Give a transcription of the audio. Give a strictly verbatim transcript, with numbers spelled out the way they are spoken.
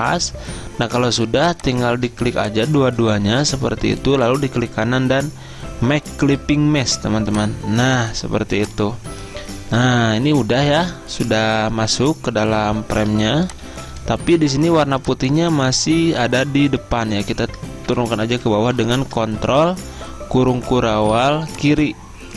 Nah, kalau sudah tinggal diklik aja dua-duanya seperti itu, lalu diklik kanan dan make clipping mesh teman-teman. Nah, seperti itu. Nah, ini udah ya, sudah masuk ke dalam frame-nya. Tapi di sini warna putihnya masih ada di depan ya. Kita turunkan aja ke bawah dengan kontrol kurung kurawal kiri.